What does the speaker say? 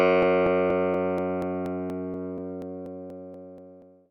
(no speech)